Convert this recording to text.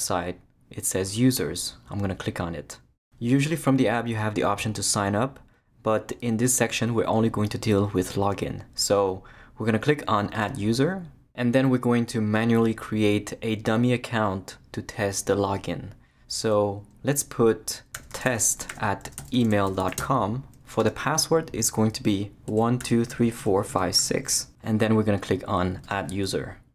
side, it says users. I'm going to click on it. Usually from the app you have the option to sign up, but in this section we're only going to deal with login. So we're going to click on add user, and then we're going to manually create a dummy account to test the login. So let's put test@email.com. For the password, it's going to be 123456, and then we're going to click on add user.